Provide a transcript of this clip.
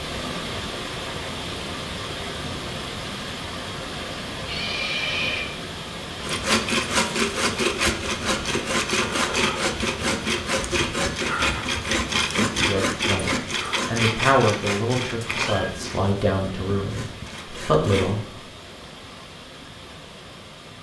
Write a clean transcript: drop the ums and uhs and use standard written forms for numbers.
And power the little triplets lie down to ruin, but little.